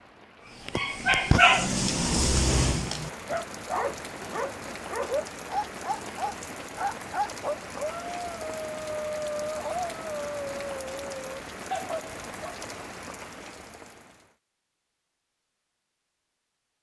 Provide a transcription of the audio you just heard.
(no speech)